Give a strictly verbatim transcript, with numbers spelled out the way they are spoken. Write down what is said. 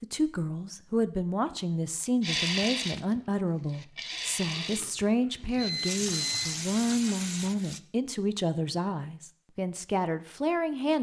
The two girls, who had been watching this scene with amazement unutterable, saw this strange pair gaze for one long moment into each other's eyes, then scattered flaring hand